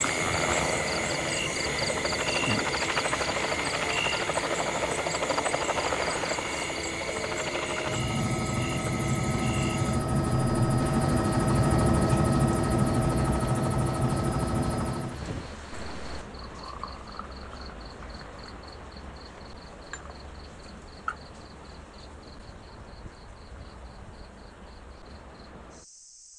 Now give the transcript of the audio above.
(no speech)